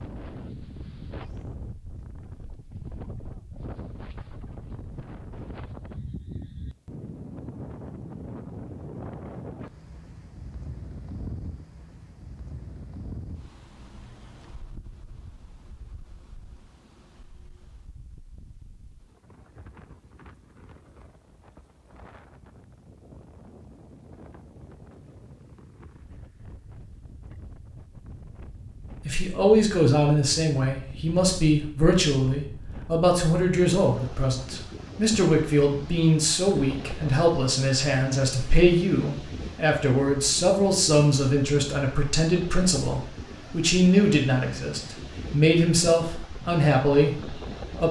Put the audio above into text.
If he always goes on in the same way, he must be, virtually, about 200 years old at present. Mr. Wickfield, being so weak and helpless in his hands as to pay you, afterwards, several sums of interest on a pretended principal, which he knew did not exist, made himself, unhappily,